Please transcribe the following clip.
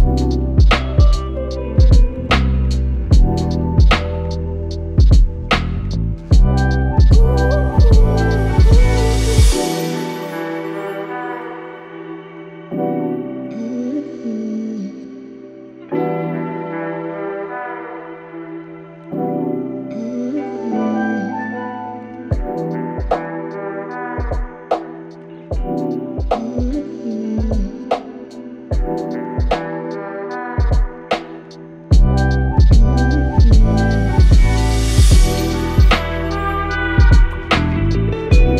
(no speech)